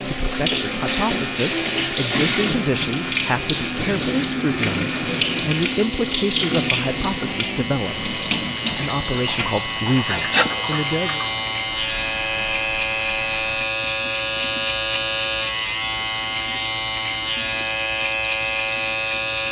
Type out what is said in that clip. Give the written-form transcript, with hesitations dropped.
To perfect this hypothesis, existing conditions have to be carefully scrutinized and the implications of the hypothesis developed, an operation called reasoning. In the desert,